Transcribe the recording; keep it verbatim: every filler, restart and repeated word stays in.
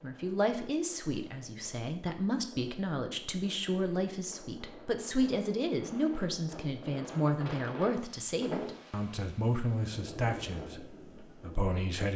Murphy, life is sweet, as you say. That must be acknowledged. To be sure, life is sweet. But sweet as it is, no persons can advance more than they are worth to save it. As motionless as statues, the ponies headed